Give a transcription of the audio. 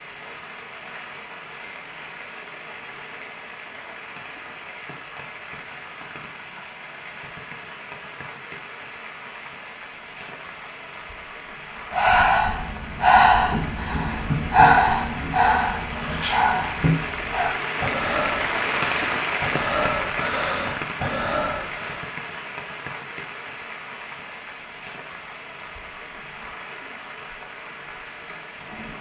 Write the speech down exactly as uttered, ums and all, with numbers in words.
(no speech)